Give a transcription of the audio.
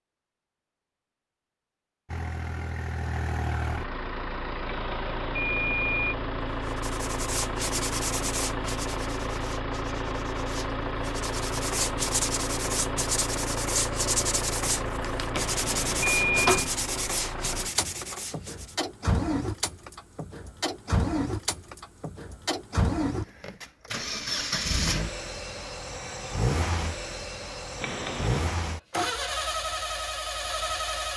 (no speech)